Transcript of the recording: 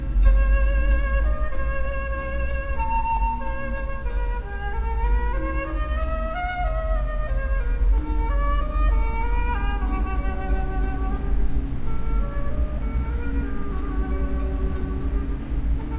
(no speech)